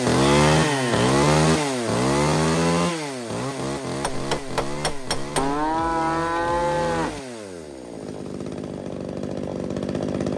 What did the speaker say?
(no speech)